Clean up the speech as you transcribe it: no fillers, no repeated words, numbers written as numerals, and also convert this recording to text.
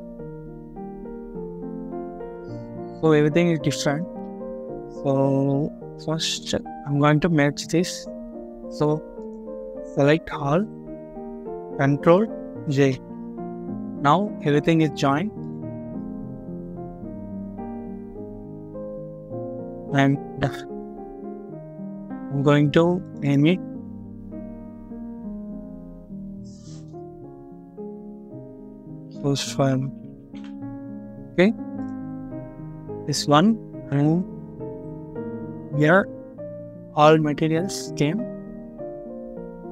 So everything is different. So first I'm going to match this. So select all, Ctrl J. Now everything is joined. And I'm going to name it post file. Okay, this one, and here all materials came.